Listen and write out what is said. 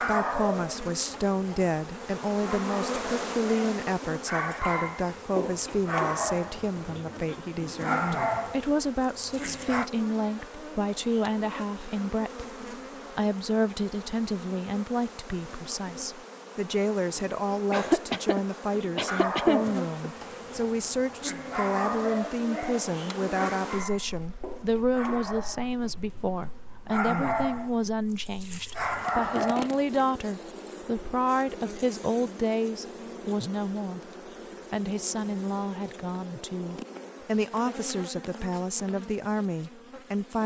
Dharcomas was stone dead, and only the most Herculean efforts on the part of Darkova's females saved him from the fate he deserved. It was about 6 feet in length by 2½ in breadth. I observed it attentively and liked to be precise. The jailers had all left to join the fighters in their throne room, so we searched the labyrinthine prison without opposition. The room was the same as before, and everything was unchanged. But his only daughter, the pride of his old days, was no more, and his son-in-law had gone too. And the officers of the palace and of the army, and